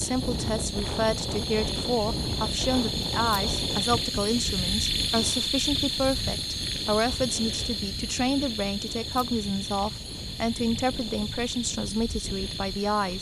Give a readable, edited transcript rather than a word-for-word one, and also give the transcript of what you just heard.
Sample tests referred to heretofore have shown that the eyes, as optical instruments, are sufficiently perfect. Our efforts need to be to train the brain to take cognizance of and to interpret the impressions transmitted to it by the eyes.